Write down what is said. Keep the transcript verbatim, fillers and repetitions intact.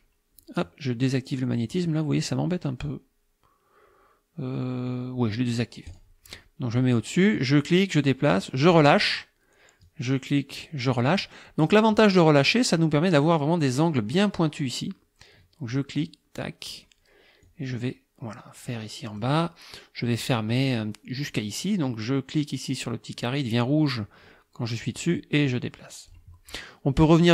Hop, je désactive le magnétisme, là vous voyez ça m'embête un peu. Euh, ouais, je le désactive. Donc je me mets au-dessus, je clique, je déplace, je relâche, je clique, je relâche. Donc l'avantage de relâcher, ça nous permet d'avoir vraiment des angles bien pointus ici. Donc je clique, tac, et je vais voilà, faire ici en bas, je vais fermer jusqu'à ici, donc je clique ici sur le petit carré, il devient rouge quand je suis dessus, et je déplace. On peut revenir